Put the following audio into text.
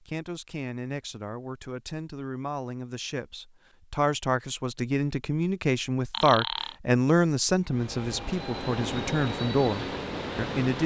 Kantos Kan and Exodar were to attend to the remodeling of the ships. Tars Tarkas was to get into communication with Thark and learn the sentiments of his people toward his return from Dor. In addition,